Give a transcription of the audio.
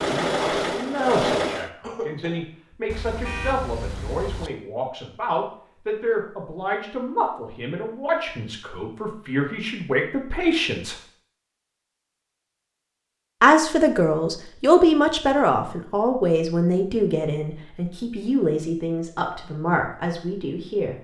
No, said Pumpkins, and he makes such a devil of a noise when he walks about that they're obliged to muffle him in a watchman's coat for fear he should wake the patients. As for the girls, you'll be much better off in all ways when they do get in and keep you lazy things up to the mark, as we do here.